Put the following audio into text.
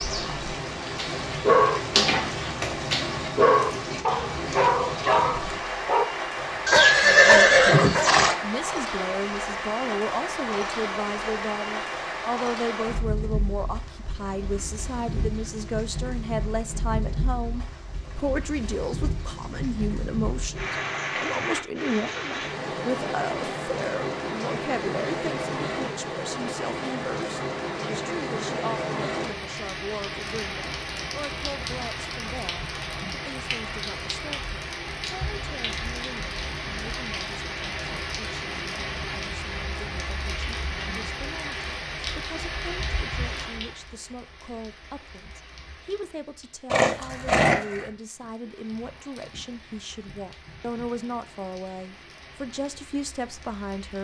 Mrs. Blair and Mrs. Barlow were also ready to advise their daughter, although they both were a little more occupied with society than Mrs. Ghoster and had less time at home. Poetry deals with common human emotions, and almost anyone with a fair vocabulary thinks that he can express himself in verse. It is true that she often had to make a sharp word for Brenda, or a cold glance from Belle, but these things did not disturb her. Charlie turned from the window, and looking at his because according to the direction in which the smoke curled upwards, he was able to tell how it blew and decided in what direction he should walk. Donor was not far away, for just a few steps behind her